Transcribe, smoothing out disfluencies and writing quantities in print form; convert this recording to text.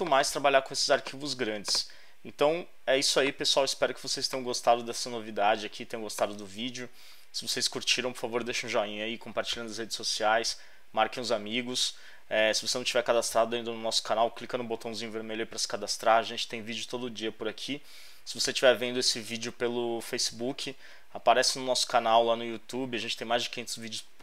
mais trabalhar com esses arquivos grandes. Então é isso aí, pessoal, espero que vocês tenham gostado dessa novidade aqui, tenham gostado do vídeo. Se vocês curtiram, por favor, deixem um joinha aí, compartilhem nas redes sociais, marquem os amigos. Se você não tiver cadastrado ainda no nosso canal, clica no botãozinho vermelho para se cadastrar. A gente tem vídeo todo dia por aqui. Se você estiver vendo esse vídeo pelo Facebook, aparece no nosso canal lá no YouTube. A gente tem mais de 500 vídeos